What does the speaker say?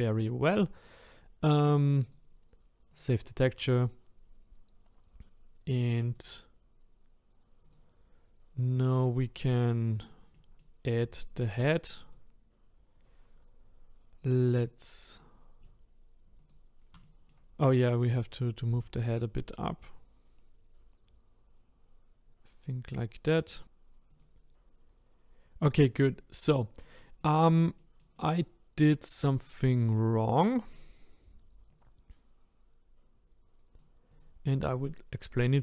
very well. Save the texture, and now we can add the head. Oh yeah, we have to move the head a bit up. I think like that. Okay, good. So I did something wrong, and I will explain it